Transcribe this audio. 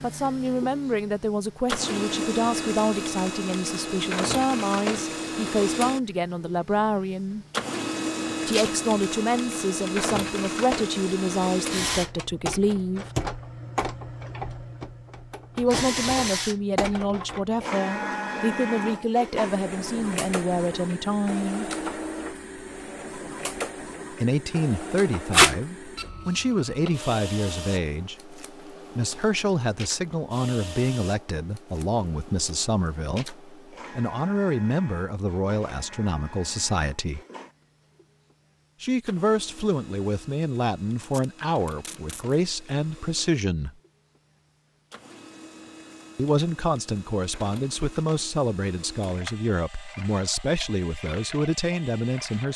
but suddenly remembering that there was a question which he could ask without exciting any suspicion or surmise, he faced round again on the librarian. T.X. nodded to Menzies, and with something of gratitude in his eyes the inspector took his leave. He was not a man of whom he had any knowledge whatever. He could not recollect ever having seen him anywhere at any time. In 1835, when she was 85 years of age, Miss Herschel had the signal honor of being elected, along with Mrs. Somerville, an honorary member of the Royal Astronomical Society. She conversed fluently with me in Latin for an hour with grace and precision. He was in constant correspondence with the most celebrated scholars of Europe, and more especially with those who had attained eminence in her